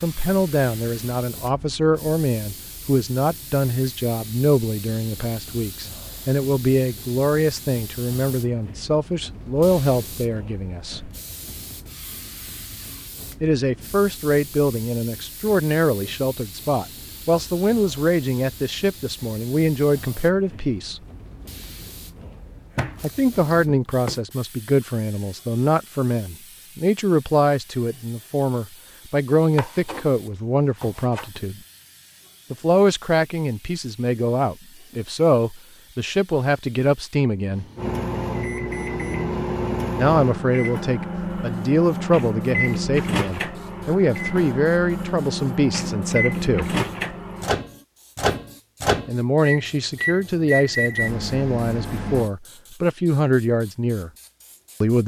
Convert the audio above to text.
From Pennell down, there is not an officer or man who has not done his job nobly during the past weeks, and it will be a glorious thing to remember the unselfish, loyal help they are giving us. It is a first-rate building in an extraordinarily sheltered spot. Whilst the wind was raging at this ship this morning, we enjoyed comparative peace. I think the hardening process must be good for animals, though not for men. Nature replies to it in the former by growing a thick coat with wonderful promptitude. The floe is cracking and pieces may go out. If so, the ship will have to get up steam again. Now I'm afraid it will take a deal of trouble to get him safe again, and we have 3 very troublesome beasts instead of 2. In the morning she secured to the ice edge on the same line as before, but a few hundred yards nearer.